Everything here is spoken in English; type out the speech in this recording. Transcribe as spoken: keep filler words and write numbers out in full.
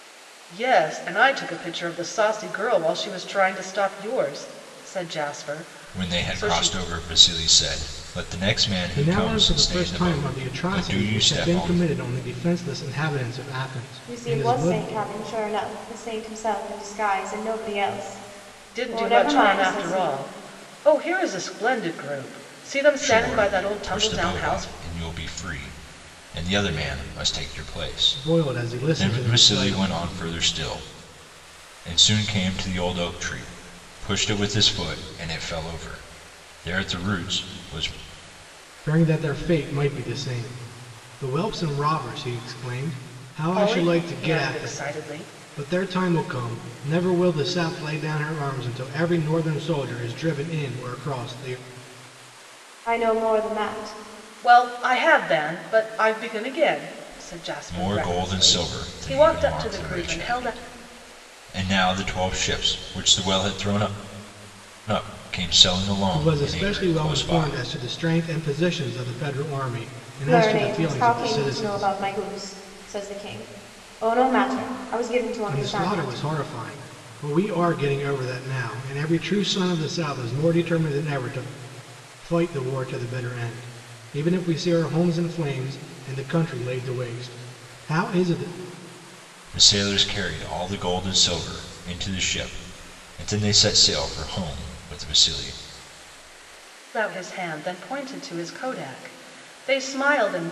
"Yes, and I took a picture of the saucy girl while she was trying to stop yours," said Jasper. When they had so crossed she... over, Vasily said, "Let the next man who comes learned for the first time of the atrocities which had been committed on the defenseless inhabitants of Athens. You see, it was Saint Kevin, sure enough, the saint himself in disguise, and nobody else. Didn't well, do much harm after all. Oh, here is a splendid group. See them standing sure, by that old tumble-down house? And you'll be free. And the other man must take your place." Boiled as he listened then to Vasily went on further still, and soon came to the old oak tree, pushed it with his foot, and it fell over. There at the roots was... Fearing that their fate might be the same. "The whelps and robbers," he exclaimed. "How Polly, I should like to get at them. Excitedly. But their time will come. Never will the South lay down her arms until every northern soldier is driven in or across the..." "I know more than that." "Well, I have then, but I begin again," said Jasper. More gold and silver. He walked up to the group and held up. And now the twelve ships, which the whale had thrown up, up came sailing along. He was especially well informed as to the strength and positions of the Federal Army, and as to the feelings of the citizens. "Know about my goose," says the king. "Oh, no matter. I was given to understand." And the slaughter was horrifying. But we are getting over that now, and every true son of the South is more determined than ever to fight the war to the bitter end, even if we see our homes in flames and the country laid to waste. How is it that... The sailors carried all the gold and silver into the ship, and then they set sail for home with Vasily. Out his hand, then pointed to his kodak. They smiled and